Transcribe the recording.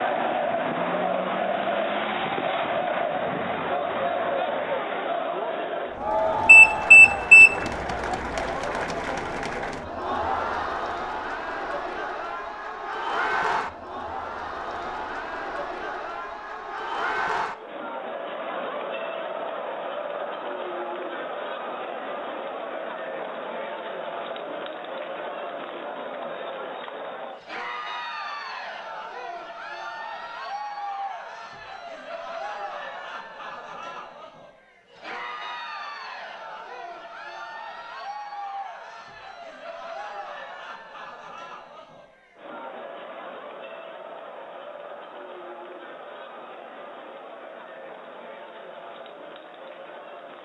(no speech)